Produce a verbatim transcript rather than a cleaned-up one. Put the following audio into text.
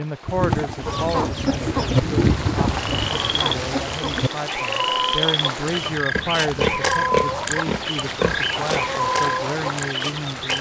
In the corridors of all the bearing a brazier of fire that protected its rays through the tinted glass while so glaringly illumined